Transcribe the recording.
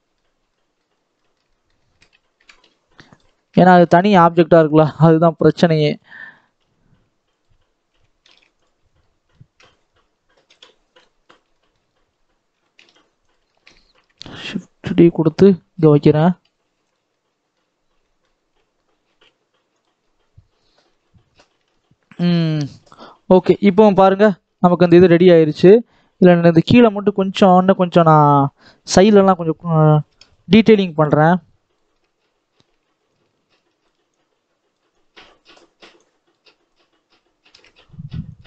ஏன்னா அது தனி ஆப்ஜெக்டா இருக்கலாம், அதுதான் பிரச்சனையே. ஷிஃப்ட் டி கொடுத்து இங்க வைக்கிறேன். ஓகே, இப்போ பாருங்க நமக்கு அந்த இது ரெடி ஆயிருச்சு. இல்லை இந்த கீழே மட்டும் கொஞ்சம் நான் சைட்லலாம் கொஞ்சம் டீட்டெயிலிங் பண்ணுறேன்.